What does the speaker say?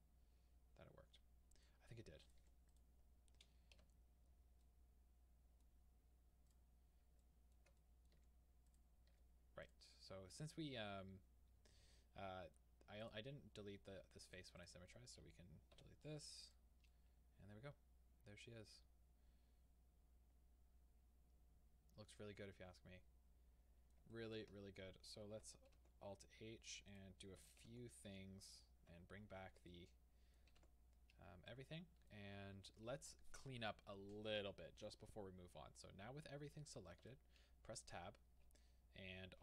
that it worked. I think it did. Right. So since we I didn't delete this face when I symmetrized, so we can delete this, and there we go. There she is. Looks really good if you ask me. Really, really good. So let's Alt-H and do a few things and bring back the everything. And let's clean up a little bit just before we move on. So now with everything selected, press Tab and